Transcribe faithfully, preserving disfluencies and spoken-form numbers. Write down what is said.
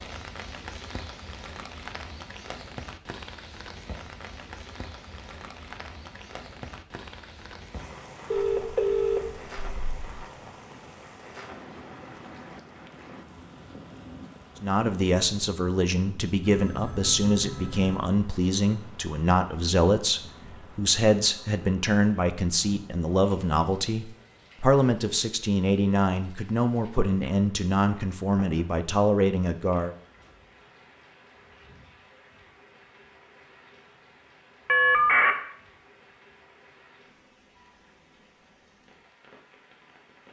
Not of the essence of religion to be given up as soon as it became unpleasing to a knot of zealots, whose heads had been turned by conceit and the love of novelty, Parliament of sixteen eighty-nine could no more put an end to nonconformity by tolerating a garb.